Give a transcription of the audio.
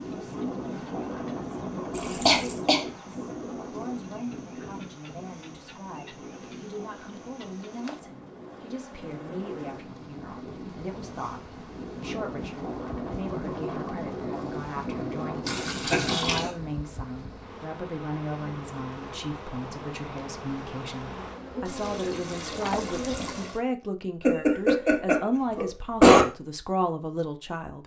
Lawrence rang from the cottage in the van you described, but he did not come forward and denounce him. He disappeared immediately after the funeral, and it was thought, in short, Richard, the neighborhood gave him credit for having gone after him during the day, and Lyle remained silent, rapidly running over in his mind the chief points of Richard Hare's communication. I saw that it was inscribed with Hebraic-looking characters as unlike as possible to the scrawl of a little child.